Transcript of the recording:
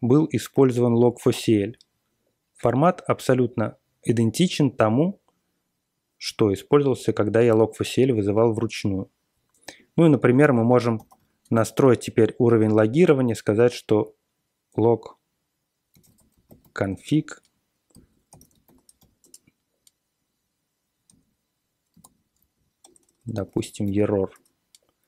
был использован Log4CL. Формат абсолютно идентичен тому, что использовался, когда я Log4CL вызывал вручную. Ну и, например, мы можем настроить теперь уровень логирования, сказать, что log config допустим error.